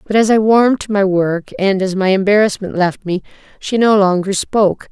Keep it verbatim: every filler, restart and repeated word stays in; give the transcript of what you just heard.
But as I warmed to my work, and as my embarrassment left me, she no longer spoke,